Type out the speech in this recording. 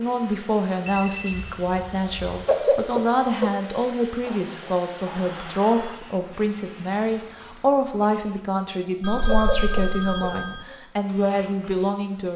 on before her now seemed quite natural, but on the other hand all her previous thoughts of her betrothed, of Princess Mary, or of life in the country did not once recur to her mind, and were as if belonging to a